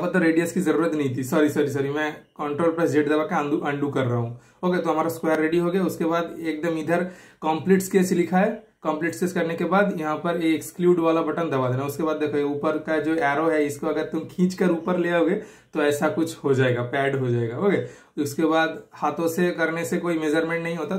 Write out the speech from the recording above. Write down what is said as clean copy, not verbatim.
तो रेडियस की जरूरत नहीं थी, सॉरी मैं Ctrl+Z दबा के अंडू कर रहा हूँ। ओके, तो हमारा स्क्वायर रेडी हो गया। उसके बाद एकदम इधर कंप्लीट स्केच लिखा है, कंप्लीट स्केच करने के बाद यहाँ पर एक्सक्लूड वाला बटन दबा देना। उसके बाद देखो ऊपर का जो एरो है इसको अगर तुम खींच कर ऊपर ले आओगे तो ऐसा कुछ हो जाएगा, पैड हो जाएगा। ओके, उसके बाद हाथों से करने से कोई मेजरमेंट नहीं होता,